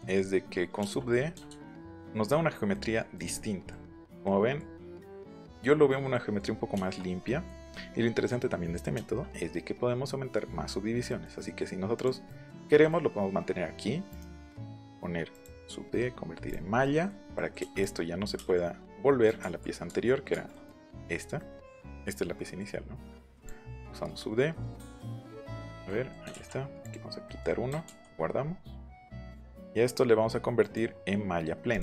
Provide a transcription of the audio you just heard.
es de que con sub-D nos da una geometría distinta. Como ven, yo lo veo una geometría un poco más limpia. Y lo interesante también de este método es de que podemos aumentar más subdivisiones. Así que si nosotros queremos, lo podemos mantener aquí, poner sub-D, convertir en malla, para que esto ya no se pueda volver a la pieza anterior, que era esta. Esta es la pieza inicial, ¿no? Usamos sub-D. A ver, ahí está. Aquí vamos a quitar uno, guardamos. Y a esto le vamos a convertir en malla plena.